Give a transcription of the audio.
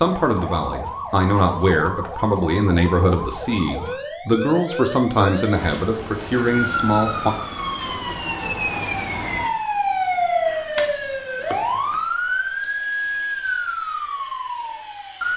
some part of the valley, I know not where, but probably in the neighborhood of the sea, the girls were sometimes in the habit of procuring small